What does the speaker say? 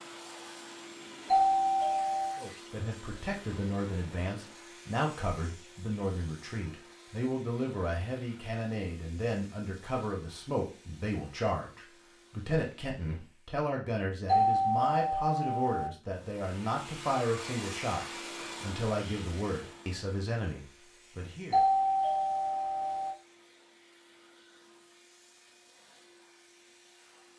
that had protected the northern advance now covered the northern retreat. They will deliver a heavy cannonade, and then, under cover of the smoke, they will charge. Lieutenant Kenton, tell our gunners that it is my positive orders that they are not to fire a single shot until I give the word in case of his enemy. But here...